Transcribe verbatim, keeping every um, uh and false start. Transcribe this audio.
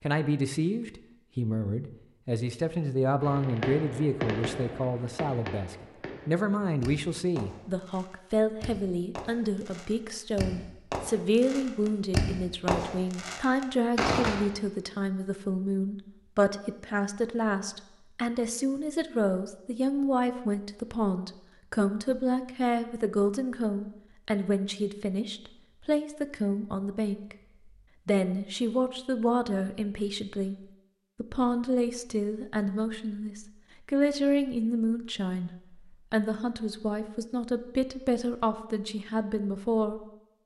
"Can I be deceived?" he murmured, as he stepped into the oblong and grated vehicle which they call the salad basket. "Never mind, we shall see." The hawk fell heavily under a big stone, severely wounded in its right wing. Time dragged heavily till the time of the full moon, but it passed at last, and as soon as it rose, the young wife went to the pond, combed her black hair with a golden comb, and when she had finished, placed the comb on the bank. Then she watched the water impatiently. The pond lay still and motionless, glittering in the moonshine, and the hunter's wife was not a bit better off than she had been before.